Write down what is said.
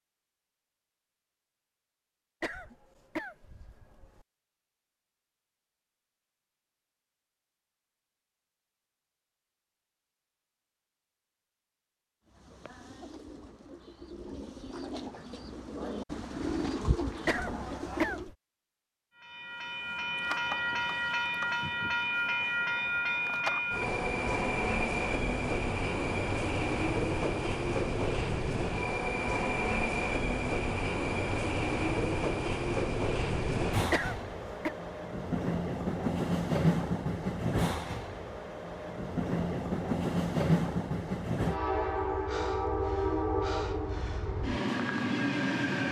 (no speech)